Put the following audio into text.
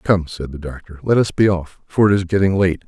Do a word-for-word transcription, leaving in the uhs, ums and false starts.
"Come," said the doctor, "let us be off, for it is getting late."